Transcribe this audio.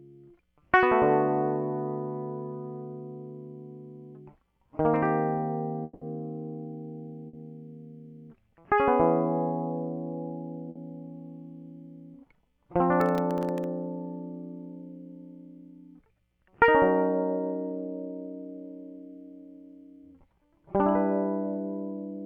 (no speech)